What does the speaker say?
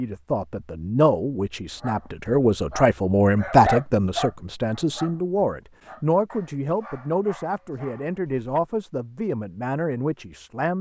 Edith thought that the "no" which he snapped at her was a trifle more emphatic than the circumstances seemed to warrant, nor could she help but notice after he had entered his office the vehement manner in which he slammed